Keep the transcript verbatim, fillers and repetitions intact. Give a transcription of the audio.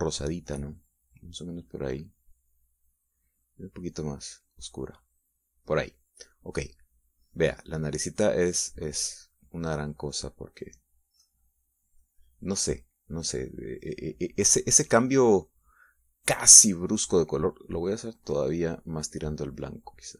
rosadita, ¿no? Más o menos por ahí. Un poquito más oscura. Por ahí. Ok. Vea, la naricita es, es una gran cosa porque... No sé, no sé. Ese, ese cambio casi brusco de color lo voy a hacer todavía más tirando al blanco, quizá.